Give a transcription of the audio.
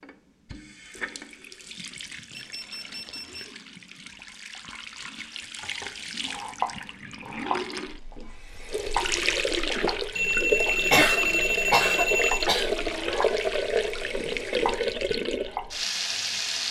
(no speech)